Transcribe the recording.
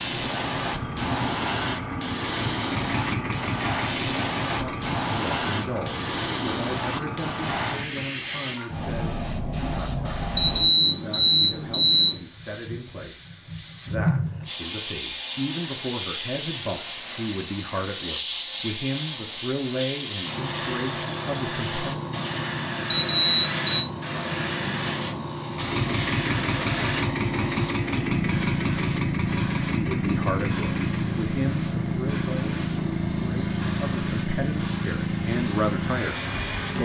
Well, result. Without ever attempting to change it any time, it says start time. In fact, we have helped you set it in place. That is a fake. Even before her head had bumped, he would be hard at work. With him, the thrill lay in his inspiration of the competitive spirit and rather tiresome.